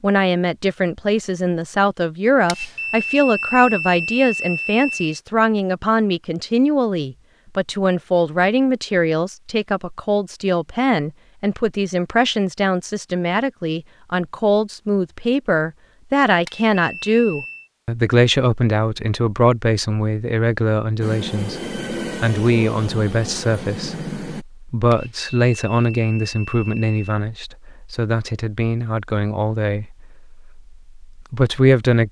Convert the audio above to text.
When I am at different places in the south of Europe, I feel a crowd of ideas and fancies thronging upon me continually. But to unfold writing materials, take up a cold steel pen, and put these impressions down systematically on cold, smooth paper, that I cannot do. The glacier opened out into a broad basin with irregular undulations, and we onto a better surface. But later on again this improvement nearly vanished, so that it had been hard going all day. But we have done a